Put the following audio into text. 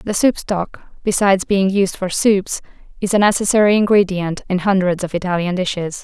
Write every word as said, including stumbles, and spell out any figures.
The soup stock, besides being used for soups, is a necessary ingredient in hundreds of Italian dishes.